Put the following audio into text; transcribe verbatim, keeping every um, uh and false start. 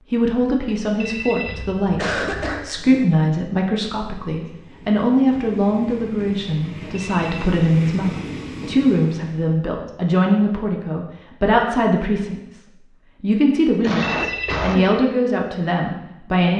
He would hold a piece on his fork to the light, scrutinize it microscopically, and only after long deliberation decide to put it in his mouth. Two rooms have been built adjoining the portico, but outside the precincts. You can see the windows, and the elder goes out to them by an